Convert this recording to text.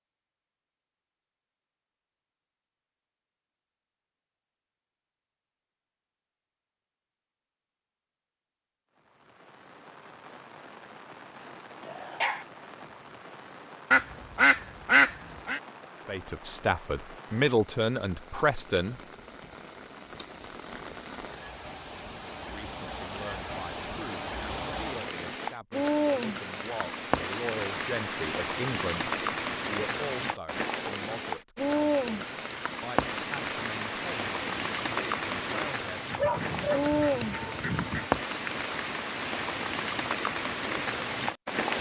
Fate of Stafford, Middleton and Preston. Recently learned by proof how dear the established religion was to the royal gentry of England, who were also the moderate Catholics. By had to maintain the religion around their